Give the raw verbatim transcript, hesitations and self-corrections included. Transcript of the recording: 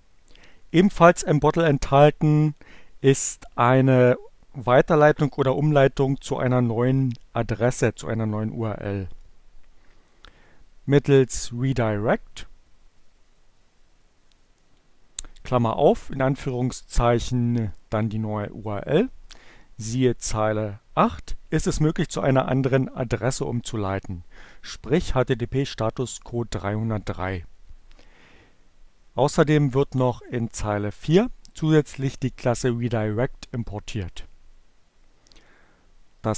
Ebenfalls im Bottle enthalten ist eine Weiterleitung oder Umleitung zu einer neuen Adresse, zu einer neuen U R L. Mittels Redirect, Klammer auf, in Anführungszeichen, dann die neue U R L, siehe Zeile acht, ist es möglich, zu einer anderen Adresse umzuleiten, sprich H T T P-Statuscode dreihundertdrei. Außerdem wird noch in Zeile vier zusätzlich die Klasse Redirect importiert.